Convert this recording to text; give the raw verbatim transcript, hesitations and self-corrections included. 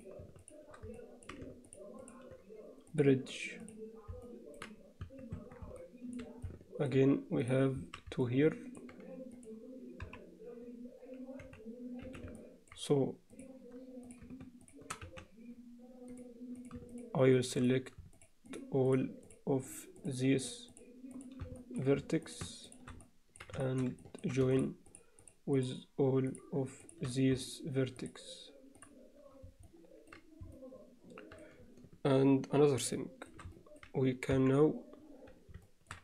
bridge. Again we have two here, so I will select all of these vertex and join with all of these vertex. And another thing, we can now